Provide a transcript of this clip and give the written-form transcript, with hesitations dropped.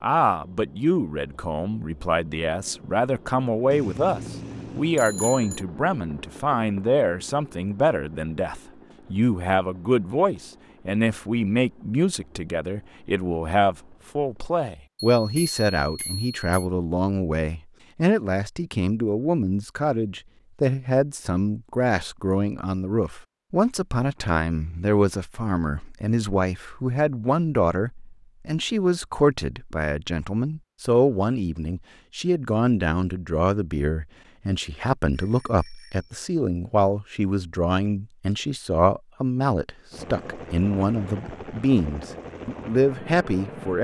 "Ah, but you, Redcomb," replied the ass, "rather come away with us. We are going to Bremen to find there something better than death. You have a good voice, and if we make music together, it will have full play." Well, he set out, and he traveled a long way, and at last he came to a woman's cottage that had some grass growing on the roof. Once upon a time there was a farmer and his wife who had one daughter, and she was courted by a gentleman. So one evening she had gone down to draw the beer, and she happened to look up at the ceiling while she was drawing, and she saw a mallet stuck in one of the beams. "Live happy forever."